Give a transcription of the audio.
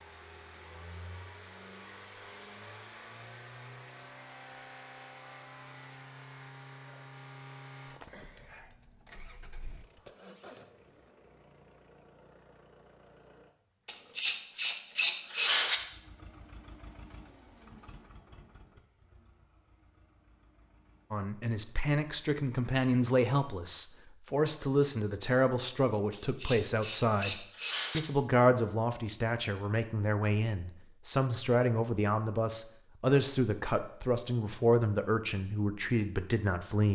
And his panic-stricken companions lay helpless, forced to listen to the terrible struggle which took place outside. Municipal guards of lofty stature were making their way in, some striding over the omnibus, others through the cut, thrusting before them the urchin who retreated but did not flee.